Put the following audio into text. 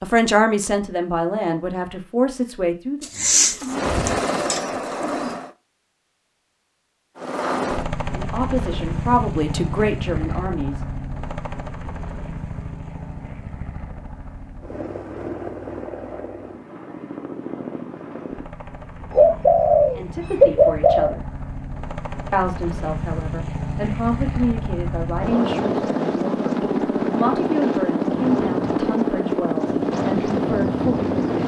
A French army sent to them by land would have to force its way through in opposition probably to great German armies. Antipathy for each other. Roused himself, however, and promptly communicated by writing troops. Montague and Vernon came down to Tunbridge Wells and conferred fully with